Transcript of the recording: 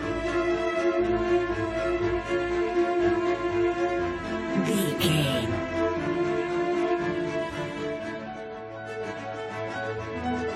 (no speech)